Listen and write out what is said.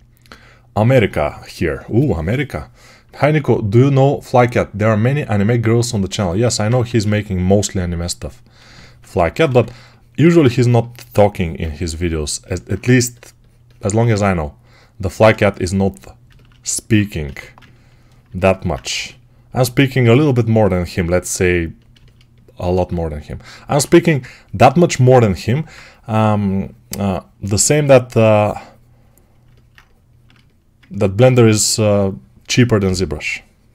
America here. Ooh, America. Heineko, do you know Flycat? There are many anime girls on the channel. Yes, I know he's making mostly anime stuff. Flycat, but usually he's not talking in his videos, at least as long as I know. The Flycat is not speaking that much. I'm speaking a little bit more than him, let's say a lot more than him. I'm speaking that much more than him. The same that that Blender is cheaper than ZBrush.